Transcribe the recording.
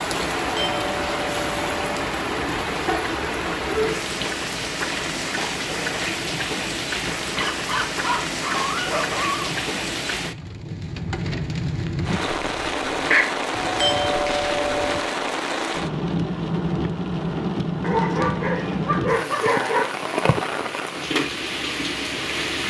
(no speech)